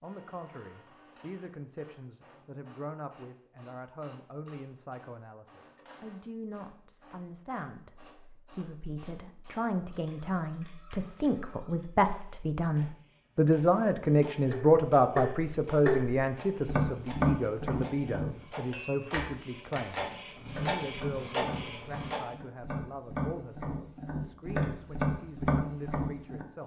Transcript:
On the contrary, these are conceptions that have grown up with and are at home only in psychoanalysis. I do not understand, he repeated, trying to gain time to think what was best to be done. The desired connection is brought about by presupposing the antithesis of the ego to libido that is so frequently claimed. Only a girl who has been gratified to have her lover call her so screams when she sees the young little creature itself